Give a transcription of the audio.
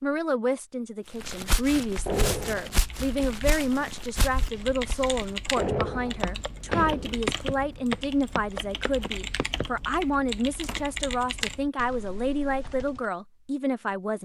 Marilla whisked into the kitchen, grievously disturbed, leaving a very much distracted little soul on the porch behind her. Tried to be as polite and dignified as I could be, for I wanted Mrs. Chester Ross to think I was a ladylike little girl, even if I wasn't.